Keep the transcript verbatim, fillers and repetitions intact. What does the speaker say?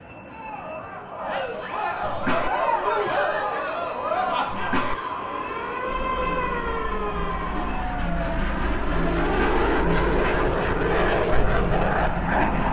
(no speech)